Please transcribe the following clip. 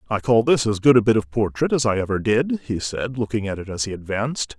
"I call this as good a bit of portrait as I ever did," he said, looking at it as he advanced.